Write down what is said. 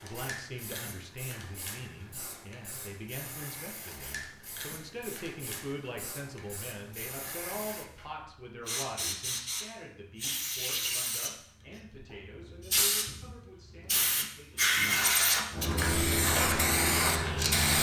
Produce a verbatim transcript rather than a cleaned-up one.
Blacks seemed to understand his meaning, and they began to inspect the thing. So instead of taking the food like sensible men, they upset all the pots with their waddies and scattered the beef, pork, rundup, and potatoes so that they were covered with sand completely.